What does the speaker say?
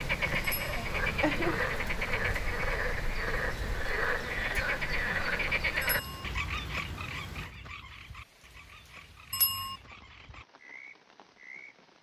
(no speech)